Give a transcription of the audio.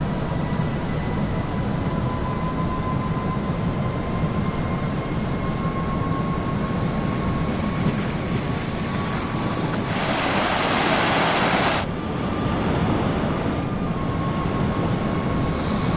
(no speech)